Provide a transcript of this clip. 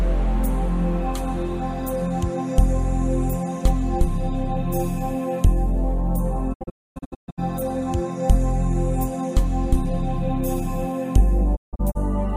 (no speech)